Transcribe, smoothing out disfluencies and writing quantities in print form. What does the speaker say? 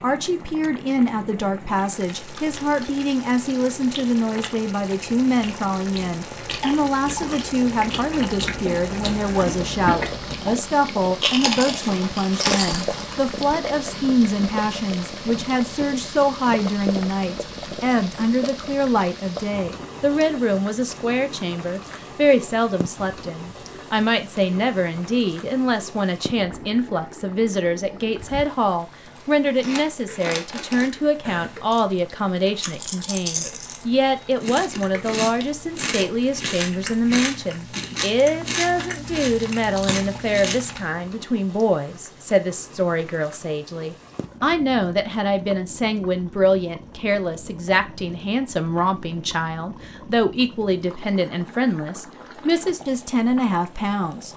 Archie peered in at the dark passage, his heart beating as he listened to the noise made by the two men crawling in, and the last of the two had hardly disappeared when there was a shout, a scuffle, and the boatswain plunged in. The flood of schemes and passions, which had surged so high during the night, ebbed under the clear light of day. The Red Room was a square chamber, very seldom slept in. I might say never, indeed, unless when a chance influx of visitors at Gateshead Hall rendered it necessary to turn to account all the accommodation it contained. Yet it was one of the largest and stateliest chambers in the mansion. "It doesn't do to meddle in an affair of this kind between boys," said the Story Girl sagely. I know that had I been a sanguine, brilliant, careless, exacting, handsome, romping child, though equally dependent and friendless, Mrs. 10½ pounds